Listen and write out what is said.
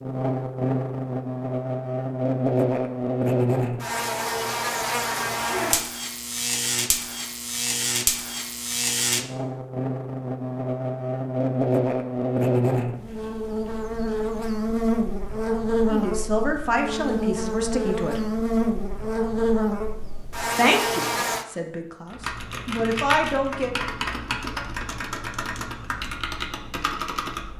Silver, 5 shilling pieces. We're sticking to it. Thank you, said Big Klaus. But if I don't get...